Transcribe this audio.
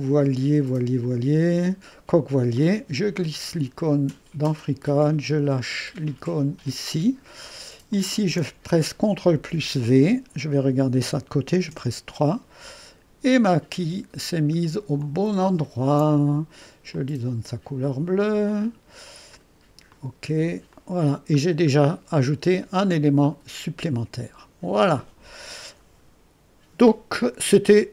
Voilier, coque voilier. Je glisse l'icône dans FreeCAD, je lâche l'icône ici. Ici, je presse CTRL plus V. Je vais regarder ça de côté, je presse 3. Et ma quille s'est mise au bon endroit. Je lui donne sa couleur bleue. OK, voilà. Et j'ai déjà ajouté un élément supplémentaire. Voilà. Donc, c'était